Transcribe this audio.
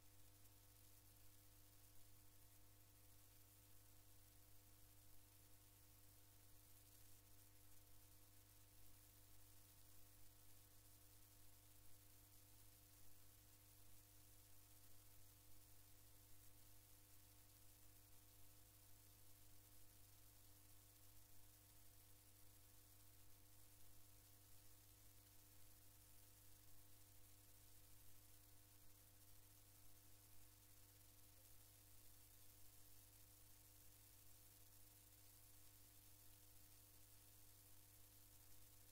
(no speech)